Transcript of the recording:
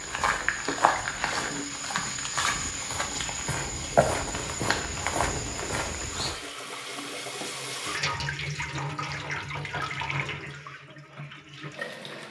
(no speech)